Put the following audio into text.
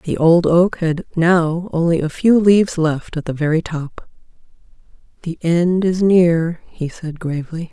The old oak had now only a few leaves left at the very top. "The end is near," he said gravely.